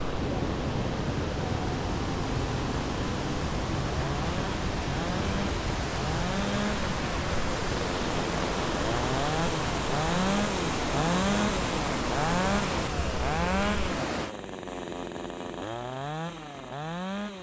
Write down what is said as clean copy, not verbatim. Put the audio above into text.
(no speech)